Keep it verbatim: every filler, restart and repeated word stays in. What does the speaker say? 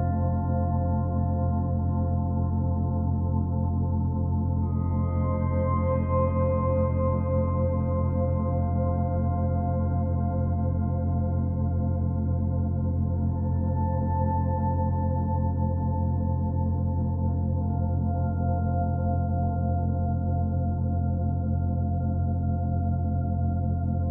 (no speech)